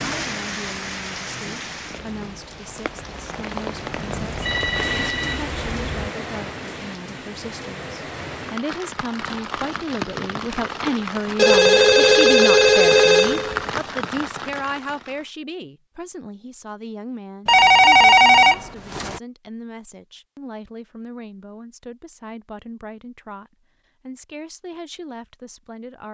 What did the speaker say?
"My dear your Majesty," announced the sixth sternmost princess, whose complexion was rather darker than that of her sisters'. "And it has come to me quite deliberately, without any hurry at all." "If she be not fair to me, what the deuce care I how fair she be?" Presently he saw the young man, and gave him the rest of the present and the message. He sprang lightly from the rainbow and stood beside Button Bright and Trot, and scarcely had she left the splendid